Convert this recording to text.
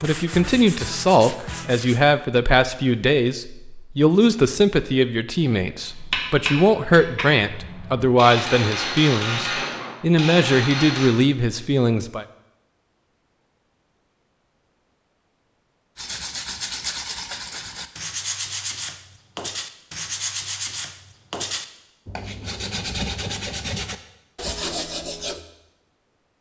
But if you continue to sulk, as you have for the past few days, you'll lose the sympathy of your teammates. But you won't hurt Grant, otherwise than his feelings. In a measure, he did relieve his feelings by